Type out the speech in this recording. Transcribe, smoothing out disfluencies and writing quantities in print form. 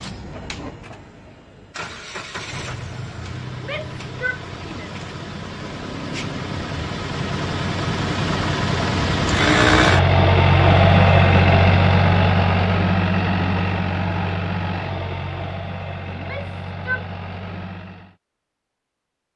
(no speech)